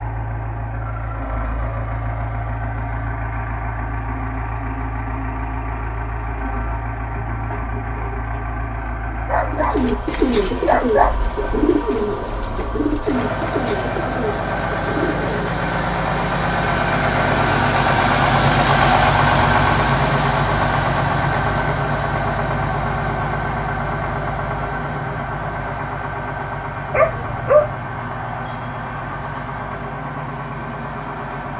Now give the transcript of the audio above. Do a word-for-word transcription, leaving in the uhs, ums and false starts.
(no speech)